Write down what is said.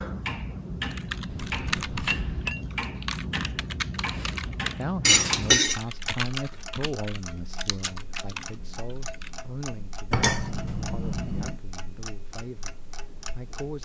Cal has no pastime at all in this world, sacred soul, only to dance in the hollow yucca in blue favour, may cause